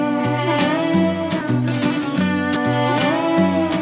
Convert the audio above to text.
(no speech)